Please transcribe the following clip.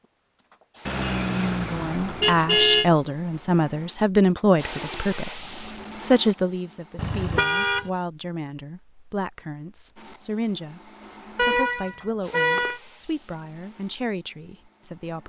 Thorn, ash, elder, and some others have been employed for this purpose, such as the leaves of the speedwell, wild germander, black currants, syringa, purple-spiked willow oak, sweetbriar, and cherry tree of the